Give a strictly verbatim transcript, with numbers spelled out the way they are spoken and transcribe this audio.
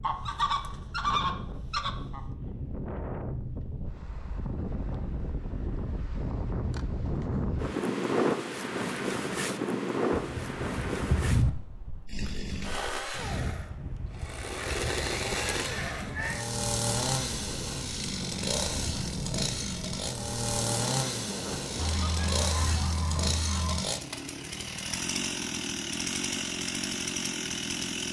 (no speech)